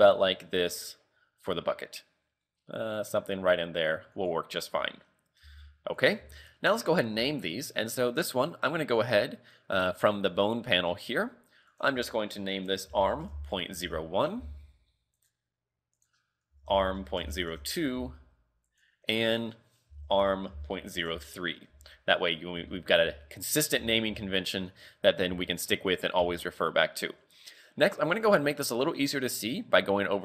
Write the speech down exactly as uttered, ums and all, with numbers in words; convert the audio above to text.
felt like this for the bucket. Uh, something right in there will work just fine. Okay, now let's go ahead and name these. And so this one, I'm going to go ahead uh, from the bone panel here. I'm just going to name this arm zero point zero one, arm zero point zero two, and arm zero point zero three. That way you, we've got a consistent naming convention that then we can stick with and always refer back to. Next, I'm going to go ahead and make this a little easier to see by going over